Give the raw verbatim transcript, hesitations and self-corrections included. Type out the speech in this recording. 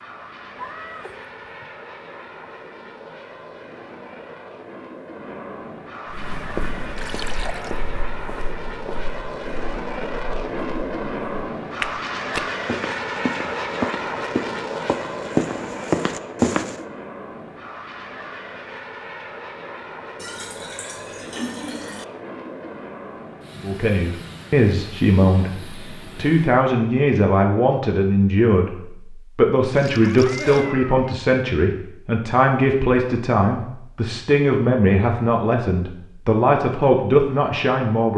Cave is, she moaned. Two thousand years have I wanted and endured, but though century doth still creep on to century, and time give place to time, the sting of memory hath not lessened, the light of hope doth not shine more